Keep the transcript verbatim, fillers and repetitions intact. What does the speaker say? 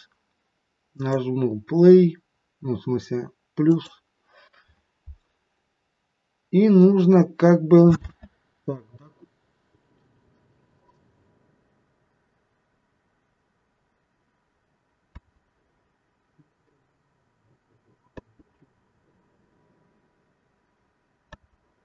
Нажму play, ну в смысле плюс. И нужно как бы... Так,